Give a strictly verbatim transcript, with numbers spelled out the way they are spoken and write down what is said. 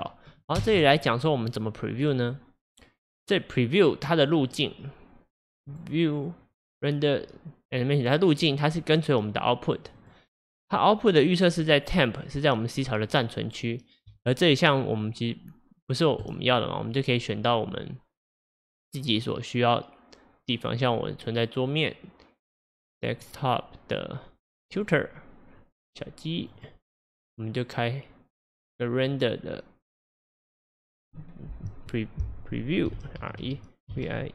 好，然后这里来讲说我们怎么 preview 呢？这 preview 它的路径 view render animation 它路径它是跟随我们的 output， 它 output 的预设是在 temp 是在我们 C 槽的暂存区，而这里像我们其实不是我们要的嘛，我们就可以选到我们自己所需要的地方，像我存在桌面 desktop 的 tutor 小鸡，我们就开个 render 的 pre preview r e v i